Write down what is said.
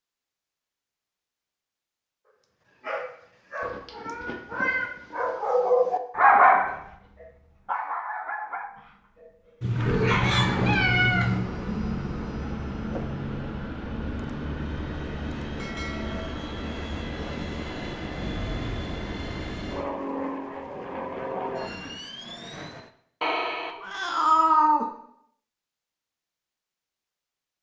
Meow.